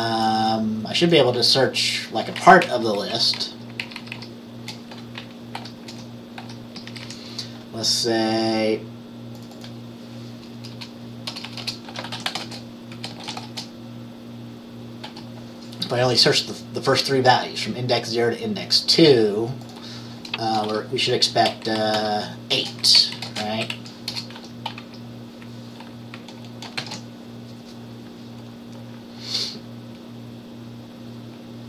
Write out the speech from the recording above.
I should be able to search like a part of the list. Let's say if I only search the first 3 values from index 0 to index 2, we should expect 8, right?